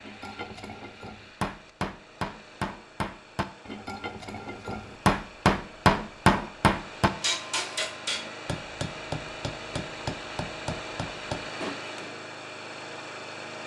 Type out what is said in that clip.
(no speech)